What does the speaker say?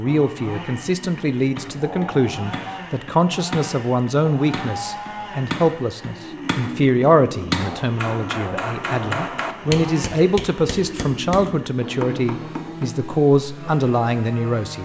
real fear consistently leads to the conclusion that consciousness of one's own weakness and helplessness, inferiority in the terminology of Adler, when it is able to persist from childhood to maturity, is the cause underlying the neuroses.